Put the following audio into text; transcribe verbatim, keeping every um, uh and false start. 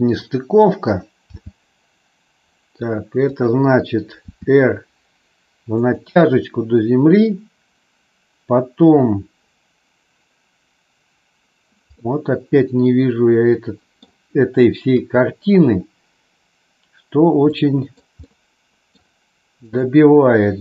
нестыковка. Так, это значит R в натяжечку до земли. Потом вот опять не вижу я этот, этой всей картины, что очень добивает.